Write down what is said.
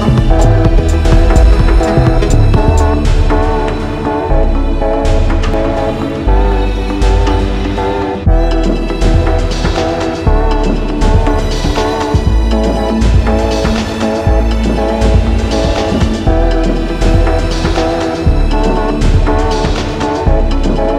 (no speech)